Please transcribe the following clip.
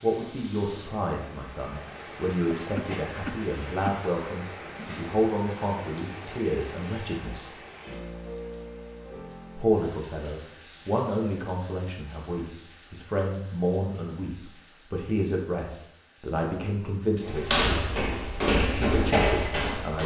What would be your surprise, my son, when you expected a happy and glad welcome, to behold on the contrary tears and wretchedness? Poor little fellow, one only consolation have we, his friends mourn and weep, but he is at rest. Then I became convinced of it. Teeter chattered, and I